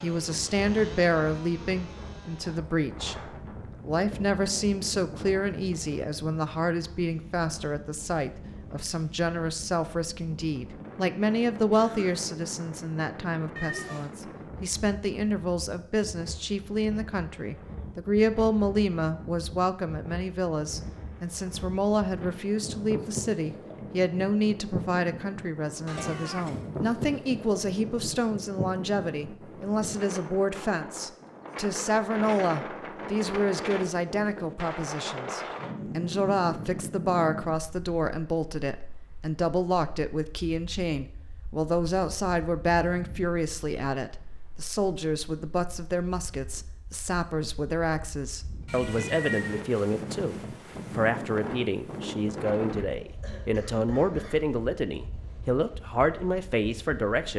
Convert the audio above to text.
He was a standard-bearer leaping into the breach. Life never seems so clear and easy as when the heart is beating faster at the sight of some generous, self-risking deed. Like many of the wealthier citizens in that time of pestilence, he spent the intervals of business chiefly in the country. The agreeable Malema was welcome at many villas, and since Romola had refused to leave the city, he had no need to provide a country residence of his own. Nothing equals a heap of stones in longevity, unless it is a board fence. To Savonarola, these were as good as identical propositions. Enjolras fixed the bar across the door and bolted it, and double-locked it with key and chain, while those outside were battering furiously at it, the soldiers with the butts of their muskets, the sappers with their axes. Harold was evidently feeling it too, for after repeating, "She is going today," in a tone more befitting the litany, he looked hard in my face for direction.